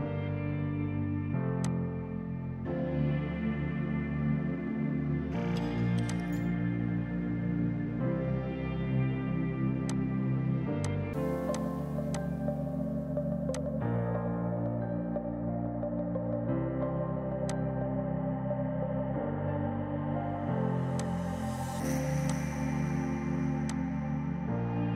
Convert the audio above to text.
(no speech)